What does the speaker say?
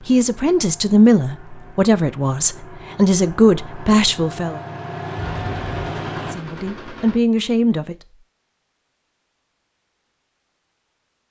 He is apprenticed to the miller, whatever it was, and is a good, bashful fellow. Somebody and being ashamed of it.